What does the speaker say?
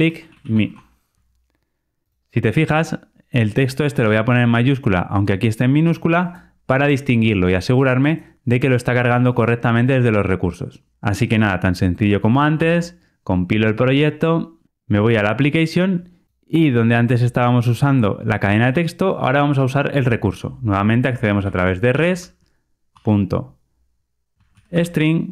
pick me. Si te fijas, el texto este lo voy a poner en mayúscula, aunque aquí esté en minúscula, para distinguirlo y asegurarme de que lo está cargando correctamente desde los recursos. Así que nada, tan sencillo como antes, compilo el proyecto, me voy a la application y donde antes estábamos usando la cadena de texto, ahora vamos a usar el recurso. Nuevamente accedemos a través de res.string